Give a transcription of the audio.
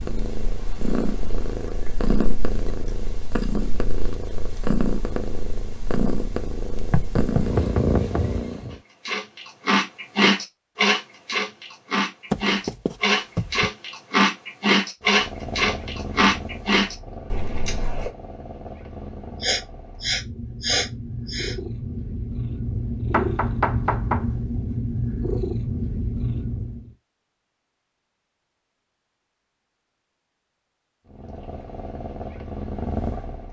(no speech)